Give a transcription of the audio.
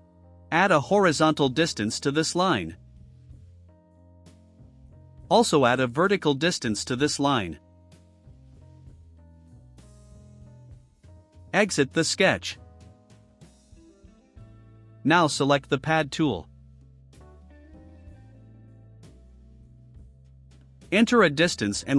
Add a horizontal distance to this line. Also add a vertical distance to this line. Exit the sketch. Now select the Pad tool. Enter a distance and